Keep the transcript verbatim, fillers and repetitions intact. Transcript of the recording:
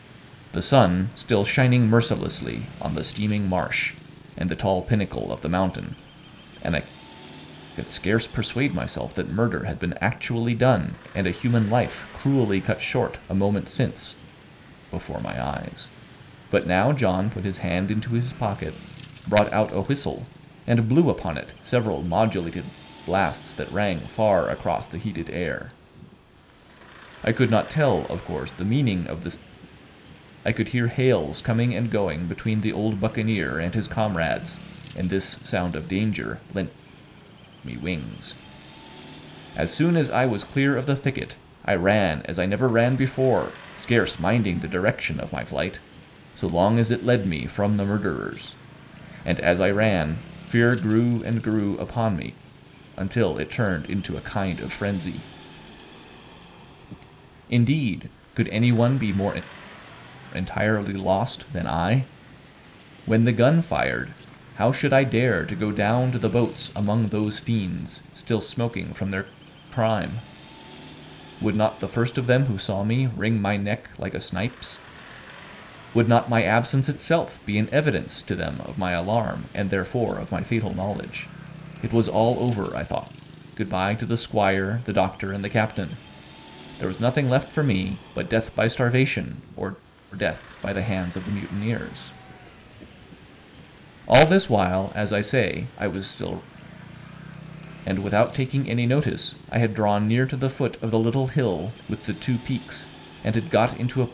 The sun still shining mercilessly on the steaming marsh and the tall pinnacle of the mountain, and I could scarce persuade myself that murder had been actually done and a human life cruelly cut short a moment since, before my eyes. But now John put his hand into his pocket, brought out a whistle, and blew upon it several modulated blasts that rang far across the heated air. I could not tell, of course, the meaning of this. I could hear hails coming and going between the old buccaneer and his comrades, and this sound of danger lent me wings. As soon as I was clear of the thicket, I ran as I never ran before, scarce minding the direction of my flight, so long as it led me from the murderers. And as I ran, fear grew and grew upon me, until it turned into a kind of frenzy. Indeed, could anyone be more entirely lost than I? When the gun fired, how should I dare to go down to the boats among those fiends still smoking from their crime? Would not the first of them who saw me wring my neck like a snipe's? Would not my absence itself be an evidence to them of my alarm, and therefore of my fatal knowledge? It was all over, I thought. Goodbye to the squire, the doctor, and the captain. There was nothing left for me but death by starvation, or death by the hands of the mutineers. All this while, as I say, I was still, and without taking any notice, I had drawn near to the foot of the little hill with the two peaks, and had got into a